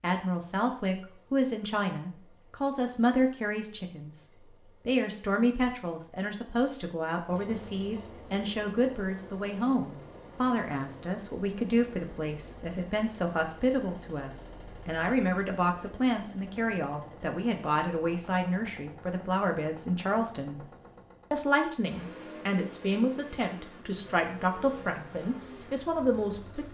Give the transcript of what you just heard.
Admiral Southwick, who is in China, calls us Mother Carey's chickens. They are stormy petrels and are supposed to go out over the seas and show good birds the way home. Father asked us what we could do for the place that had been so hospitable to us, and I remembered a box of plants in the carryall that we had bought at a wayside nursery for the flower beds in Charleston. Lightning and its famous attempt to strike Dr. Franklin is one of the most